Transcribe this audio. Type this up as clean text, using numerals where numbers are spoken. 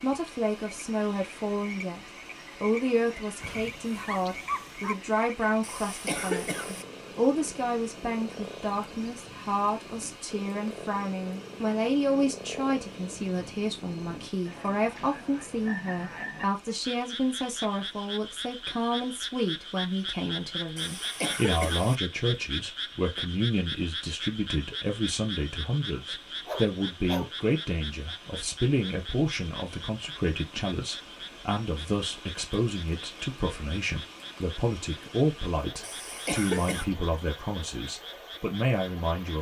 Not a flake of snow had fallen yet. All the earth was caked and hard, with a dry brown crust upon it. All the sky was banked with darkness, hard, austere, and frowning. My lady always tried to conceal her tears from the Marquis, for I have often seen her, after she has been so sorrowful, look so calm and sweet when he came into the room. In our larger churches, where communion is distributed every Sunday to hundreds, there would be great danger of spilling a portion of the consecrated chalice, and of thus exposing it to profanation. Were politic or polite, to remind people of their promises, but may I remind you